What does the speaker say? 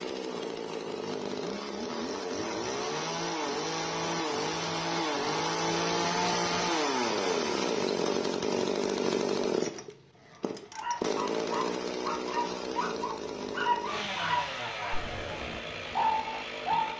(no speech)